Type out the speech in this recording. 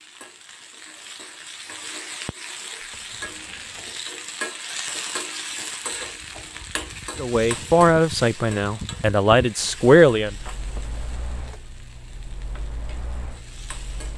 Away, far out of sight by now, and alighted squarely on top.